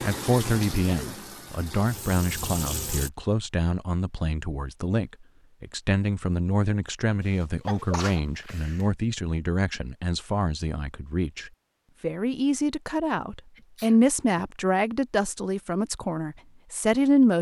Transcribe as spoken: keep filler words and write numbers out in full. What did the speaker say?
At four thirty p m, a dark brownish cloud appeared close down on the plain towards the lake, extending from the northern extremity of the Oquirrh Range in a northeasterly direction as far as the eye could reach. Very easy to cut out, and Miss Mapp dragged it dustily from its corner, set it in motion